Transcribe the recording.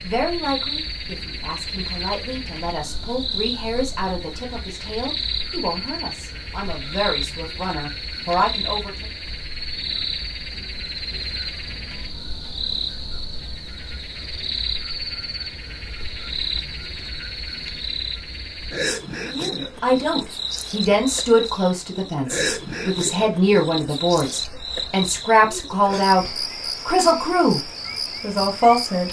Very likely, if we ask him politely to let us pull 3 hairs out of the tip of his tail, he won't hurt us. I'm a very swift runner, for I can overtake... I don't. He then stood close to the fence, with his head near one of the boards, and Scraps called out, "Crizzle Crew!" It was all falsehood.